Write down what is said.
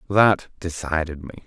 That decided me.